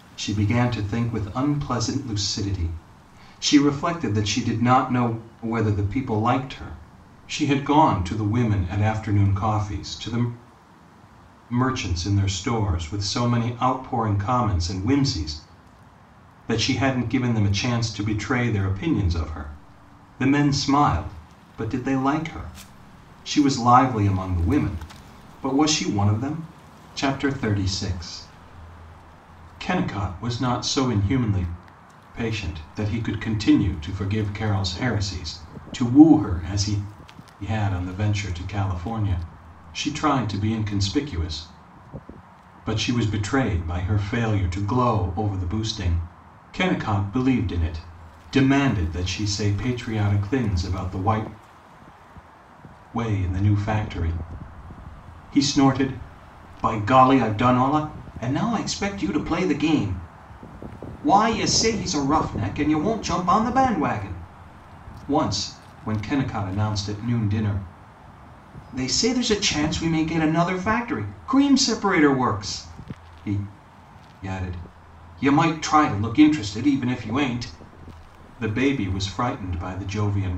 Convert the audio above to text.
She began to think with unpleasant lucidity. She reflected that she did not know whether the people liked her. She had gone to the women at afternoon coffees, to the merchants in their stores with so many outpouring comments and whimsies that she hadn't given them a chance to betray their opinions of her. The men smiled, but did they like her? She was lively among the women, but was she one of them? Chapter 36. Kennicott was not so inhumanly patient that he could continue to forgive Carol's heresies, to woo her as he had on the venture to California. She tried to be inconspicuous, but she was betrayed by her failure to glow over the boosting. Kennicott believed in it, demanded that she say patriotic things about the white way in the new factory. He snorted, "By golly, I've done all and now I expect you to play the game. Why, you say he's a roughneck and you won't jump on the bandwagon." Once, when Kennicott announced at noon dinner, "They say there's a chance we may get another factory. Cream separator works." He added, "You might try to look interested even if you ain't." The baby was frightened by the Jovian